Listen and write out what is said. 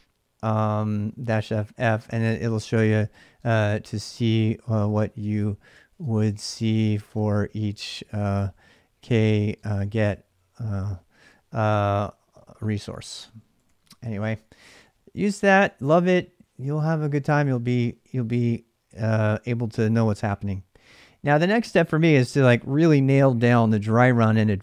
-FF, and it'll show you to see what you would see for each K get resource. Anyway, use that, love it. You'll have a good time. You'll be able to know what's happening. Now, the next step for me is to like really nail down the dry run in advance.